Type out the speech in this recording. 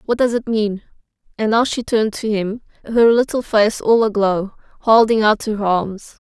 What does it mean?" And now she turned to him, her little face all aglow, holding out her arms.